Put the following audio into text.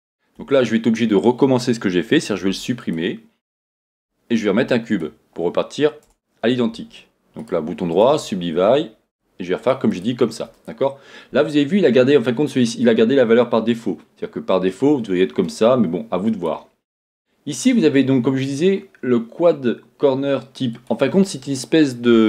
Donc là, je vais être obligé de recommencer ce que j'ai fait, c'est-à-dire je vais le supprimer. Et je vais remettre un cube pour repartir à l'identique. Donc là, bouton droit, Subdivide. Et je vais refaire comme j'ai dit, comme ça. D'accord? Là, vous avez vu, il a gardé, en fin de compte, il a gardé la valeur par défaut. C'est-à-dire que par défaut, vous devriez être comme ça, mais bon, à vous de voir. Ici, vous avez donc, comme je disais, le quad corner type. En fin de compte, c'est une espèce de